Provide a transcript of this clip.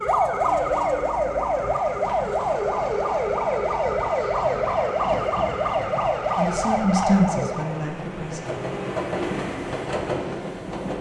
The circumstances very likely present.